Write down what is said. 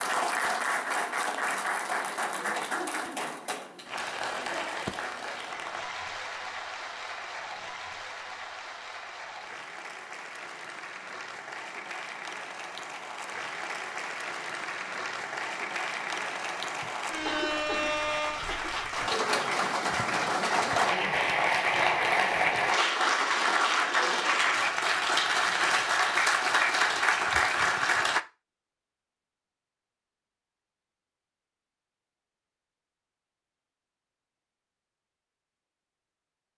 (no speech)